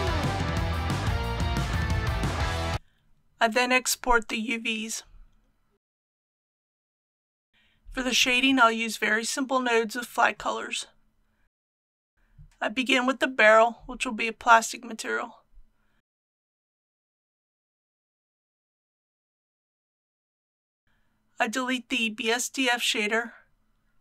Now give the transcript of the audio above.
I then export the UVs. For the shading, I'll use very simple nodes of flat colors. I begin with the barrel, which will be a plastic material. I delete the BSDF shader